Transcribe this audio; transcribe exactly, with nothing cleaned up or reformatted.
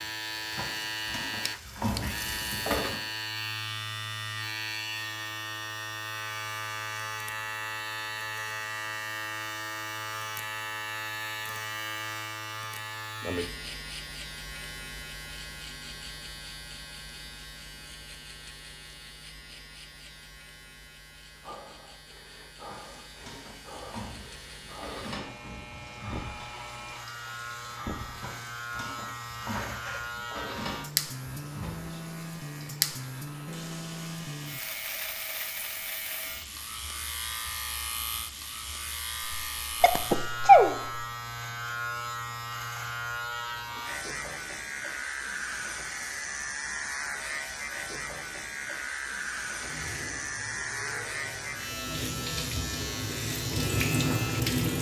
Damit